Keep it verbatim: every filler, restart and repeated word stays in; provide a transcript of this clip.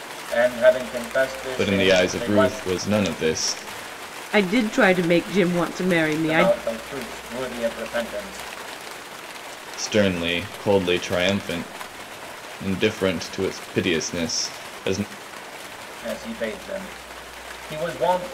And having confessed this, but in the eyes of Ruth was none of this. I did try to make Jim want to marry me. I some fruits worthy of repentance. Sternly, coldly triumphant, indifferent to its piteousness, as, as he bade them. He was wont